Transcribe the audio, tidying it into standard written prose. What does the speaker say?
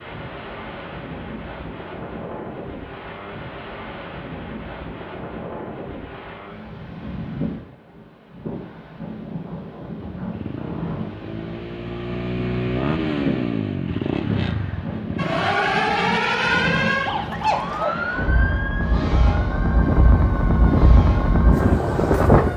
(no speech)